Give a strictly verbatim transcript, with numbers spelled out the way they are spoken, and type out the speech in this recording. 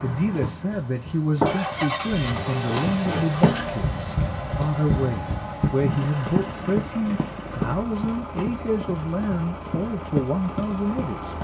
Kadira said that he was just returning from the land of the Bashkirs, far away, where he had bought thirty thousand acres of land, all for one thousand eddies.